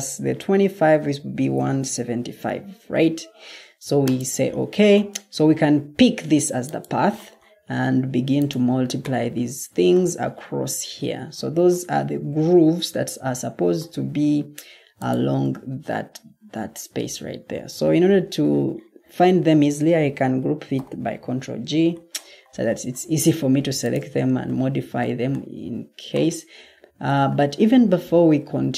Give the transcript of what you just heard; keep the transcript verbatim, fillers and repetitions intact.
the twenty-five is be one seventy-five, right? So we say, okay, so we can pick this as the path and begin to multiply these things across here. So those are the grooves that are supposed to be along that, that space right there. So in order to find them easily, I can group it by Control G so that it's easy for me to select them and modify them in case. Uh, but even before we continue,